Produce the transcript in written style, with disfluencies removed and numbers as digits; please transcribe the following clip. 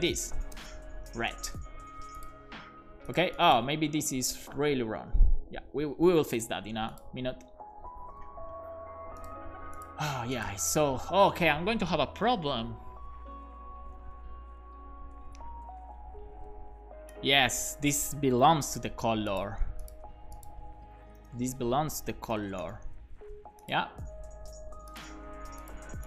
this. Red. Okay, oh, maybe this is really wrong. Yeah, we will fix that in a minute. Oh, yeah, so, okay, I'm going to have a problem. Yes, this belongs to the color. This belongs to the color. Yeah.